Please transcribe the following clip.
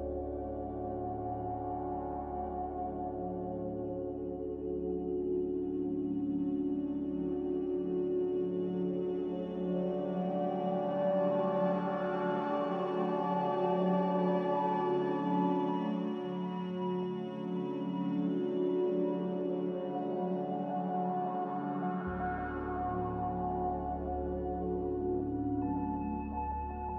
(no speech)